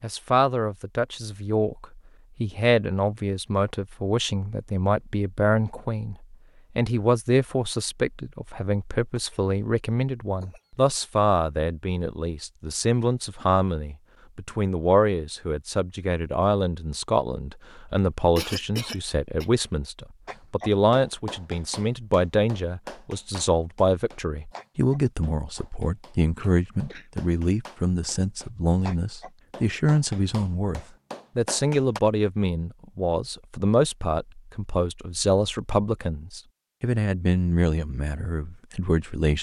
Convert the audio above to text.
As father of the Duchess of York, he had an obvious motive for wishing that there might be a barren queen, and he was therefore suspected of having purposefully recommended one. Thus far there had been at least the semblance of harmony between the warriors who had subjugated Ireland and Scotland and the politicians who sat at Westminster, but the alliance which had been cemented by danger was dissolved by a victory. You will get the moral support, the encouragement, the relief from the sense of loneliness, the assurance of his own worth. That singular body of men was, for the most part, composed of zealous republicans. If it had been merely a matter of Edward's relations